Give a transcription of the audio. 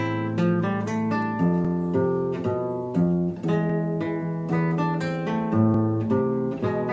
(no speech)